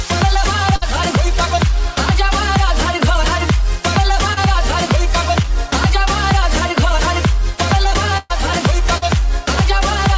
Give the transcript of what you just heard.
(no speech)